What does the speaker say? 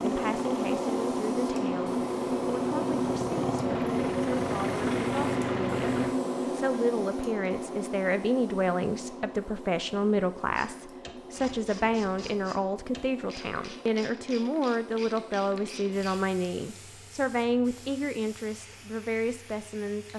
passing hastily through the town. He would hardly perceive her father. So little appearance is there of any dwellings of the professional middle class, such as abound in our old cathedral town. In a minute or two more, the little fellow was seated on my knee, surveying with eager interest the various specimens